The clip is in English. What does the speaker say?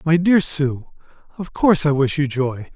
My dear Sue, of course I wish you joy.